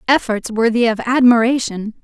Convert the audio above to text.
efforts worthy of admiration.